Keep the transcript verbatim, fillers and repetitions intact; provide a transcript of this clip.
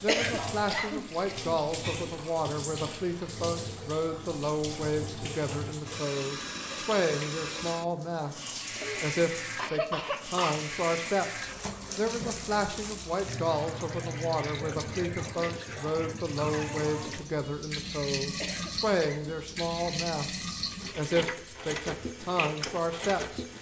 There was a splashing of white gulls over the water where the fleet of boats rode the low waves together in the cove, swaying their small masts as if they kept time to our steps. There was a flashing of white gulls over the water where the fleet of boats rode the low waves together in the cove, swaying their small masts as if they kept time to our steps.